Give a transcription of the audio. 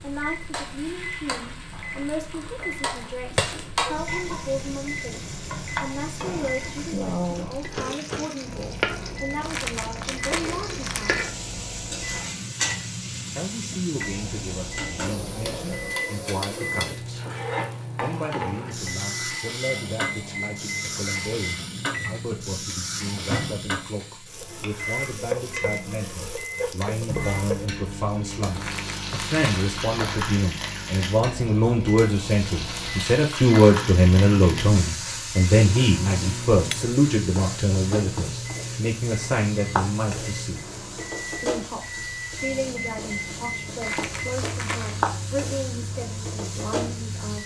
alive with a gleaming plume, and most magnificently dressed, held him before them on the feast. And thus they rode through the wood to the old town of Wardenburg, and that was a large and very market town. Shall we see you again to give us more information? Inquired the Count. Then by the green is a lamp similar to that which lighted the Columbarium. Albert was to be seen wrapped up in a cloak, which one of the bandits had lent him, lying upon in profound slumber. A friend, responded Peppino, and advancing alone towards the sentry, he said a few words to him in a low tone, and then he, as he first, saluted the nocturnal relatives, making a sign that they might proceed. Then hopped, feeling the dragon's posh face close to hand, wriggling his feathers and blinding his eyes